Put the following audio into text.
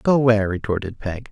"Go where?" retorted Peg.